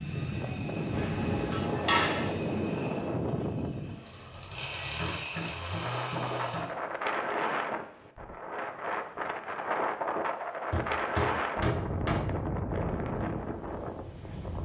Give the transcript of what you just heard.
(no speech)